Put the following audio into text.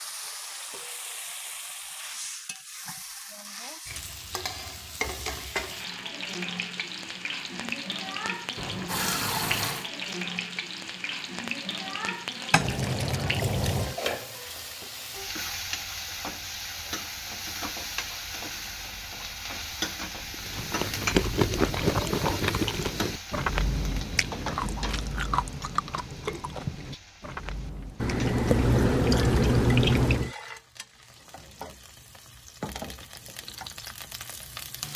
(no speech)